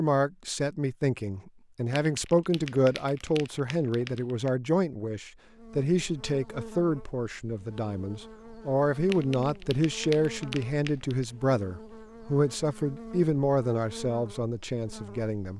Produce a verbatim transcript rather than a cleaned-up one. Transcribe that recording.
remark set me thinking, and having spoken to Good, I told Sir Henry that it was our joint wish that he should take a third portion of the diamonds, or if he would not, that his share should be handed to his brother, who had suffered even more than ourselves on the chance of getting them.